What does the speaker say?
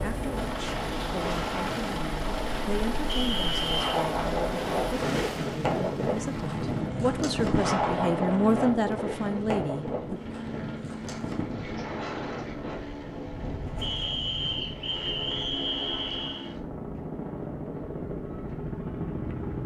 after which, holding coffee hand, they entertained themselves for an hour with the isn't it? What was her present behavior more than that of a fine lady?